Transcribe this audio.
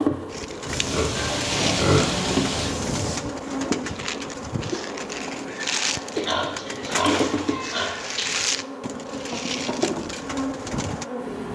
(no speech)